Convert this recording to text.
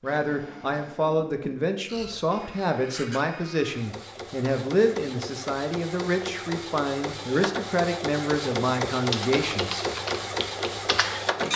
Rather, I have followed the conventional soft habits of my position and have lived in the society of the rich, refined, aristocratic members of my congregations.